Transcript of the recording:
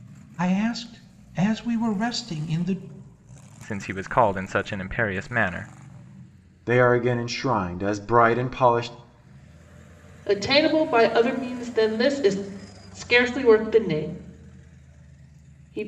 I asked as we were resting in the... since he was called in such an imperious manner. They are again enshrined as bright and polished... Attainable by other means than this is scarcely worth the name.